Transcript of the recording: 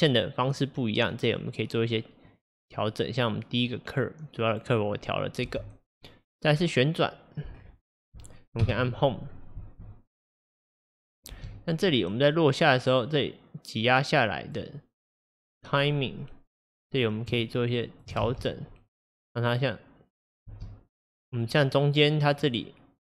现的方式不一样，这里我们可以做一些调整。像我们第一个 curve 主要的 curve 我调了这个，再来是旋转，我们可以按 Home。那这里我们在落下的时候，这里挤压下来的 timing， 这里我们可以做一些调整，让它像我们像中间它这里